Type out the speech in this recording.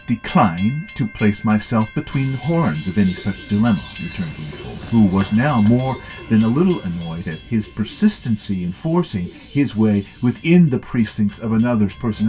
decline to place myself between the horns of any such dilemma," returned Wingfold, who was now more than a little annoyed at his persistency in forcing his way within the precincts of another's personality.